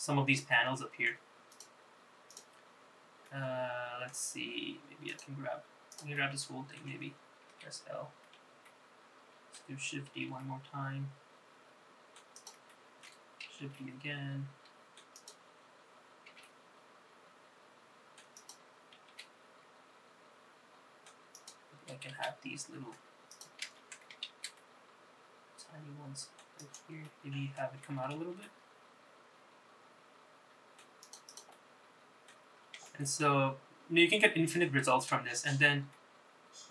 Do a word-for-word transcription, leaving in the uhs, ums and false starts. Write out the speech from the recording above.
some of these panels appear. Uh, let's see, maybe I can grab, let me grab this whole thing, maybe. Press L. Let's do Shift D one more time. Shift D again. I can have these little tiny ones right here. Maybe have it come out a little bit. And so you know, you can get infinite results from this, and then